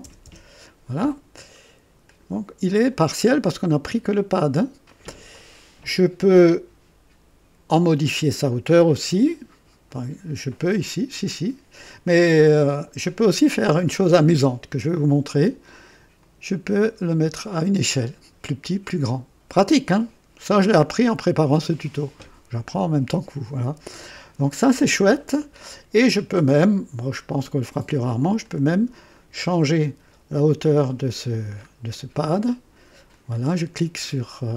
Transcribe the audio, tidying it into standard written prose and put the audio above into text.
Voilà. Donc, il est partiel parce qu'on n'a pris que le pad. Hein. Je peux en modifier sa hauteur aussi. Enfin, je peux ici, si. Mais je peux aussi faire une chose amusante que je vais vous montrer. Je peux le mettre à une échelle. Plus petit, plus grand. Pratique, hein. Ça, je l'ai appris en préparant ce tuto. J'apprends en même temps que vous, voilà. Donc ça, c'est chouette. Et je peux même, bon, je pense qu'on le fera plus rarement, je peux même changer la hauteur de ce pad. Voilà, je clique sur